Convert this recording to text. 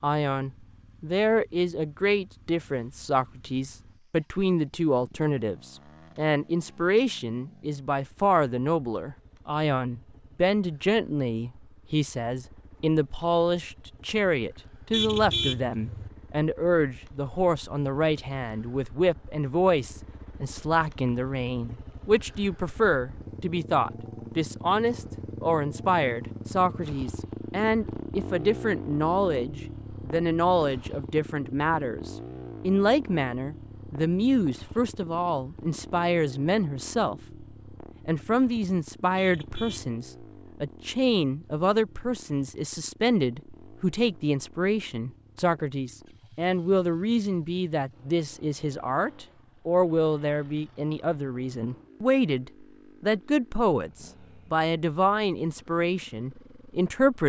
Ion: There is a great difference, Socrates, between the two alternatives, and inspiration is by far the nobler. Ion: Bend gently, he says, in the polished chariot to the left of them, and urge the horse on the right hand with whip and voice, and slacken the rein. Which do you prefer to be thought, dishonest or inspired? Socrates: And if a different knowledge, then a knowledge of different matters. In like manner, the muse first of all inspires men herself, and from these inspired persons a chain of other persons is suspended who take the inspiration. Socrates: And will the reason be that this is his art, or will there be any other reason? Waited, that good poets, by a divine inspiration, interpret